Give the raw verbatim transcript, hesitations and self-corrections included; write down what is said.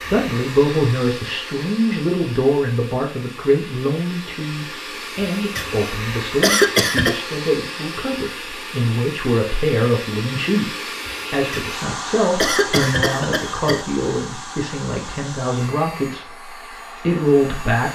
Suddenly, Bobo noticed a strange little door in the bark of a great lonely tree, and, opening the door, he discovered a little cupboard, in which were a pair of wooden shoes. As for the sun itself, turning around like a cartwheel and hissing like ten thousand rockets, it rolled back